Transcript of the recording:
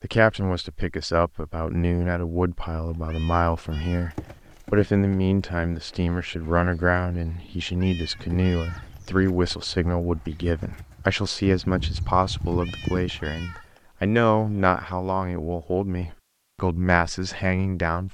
The captain was to pick us up about noon at a woodpile about a mile from here, but if in the meantime the steamer should run aground and he should need his canoe, a 3-whistle signal would be given. I shall see as much as possible of the glacier, and I know not how long it will hold me. Gold masses hanging down